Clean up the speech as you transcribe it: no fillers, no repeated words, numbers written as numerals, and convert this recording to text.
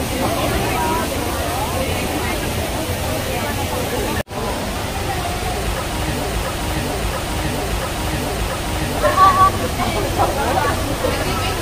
(no speech)